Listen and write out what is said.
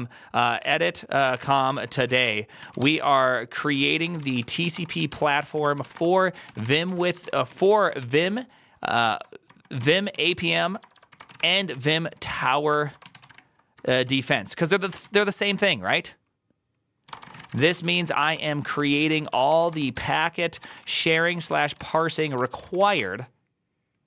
edit.com today. We are creating the TCP platform for Vim with Vim APM and Vim Tower Defense, because they're the same thing, right? This means I am creating all the packet sharing / parsing required